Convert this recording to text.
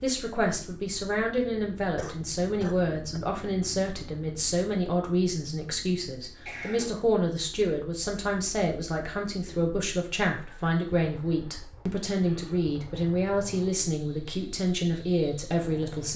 This request would be surrounded and enveloped in so many words, and often inserted amid so many odd reasons and excuses, that Mr. Horner the steward would sometimes say it was like hunting through a bushel of chaff to find a grain of wheat, and pretending to read, but in reality listening with acute tension of ear to every little